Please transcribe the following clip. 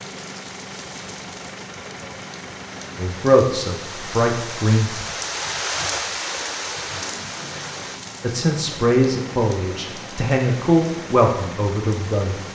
Their throats of bright green that sent sprays of foliage to hang a cool welcome over the road.